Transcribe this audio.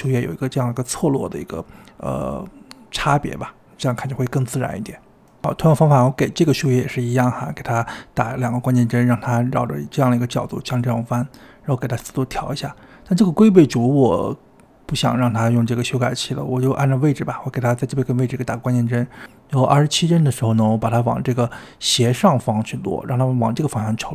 就业有一个这样一个错落的一个差别吧，这样看起来会更自然一点。好，同样方法我给这个序列也是一样哈，给它打2个关键帧，让它绕着这样的一个角度像这样弯，然后给它速度调一下。但这个龟背竹我不想让它用这个修改器了，我就按照位置吧，我给它在这边个位置给打关键帧，然后27帧的时候呢，我把它往这个斜上方去挪，让它往这个方向瞅。